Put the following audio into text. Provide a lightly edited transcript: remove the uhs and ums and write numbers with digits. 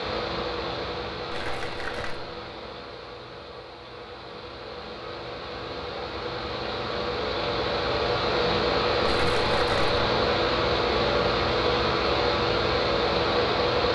(no speech)